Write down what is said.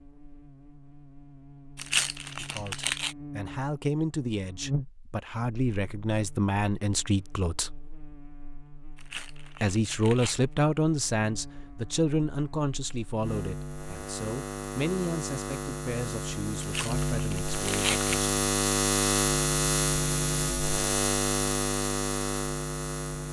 And Hal came into the edge, but hardly recognized the man in street clothes. As each roller slipped out on the sands, the children unconsciously followed it, and so many unsuspected pairs of shoes were caught by the next wave of fish.